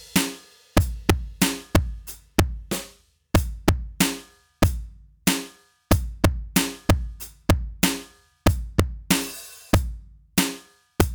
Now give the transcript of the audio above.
(no speech)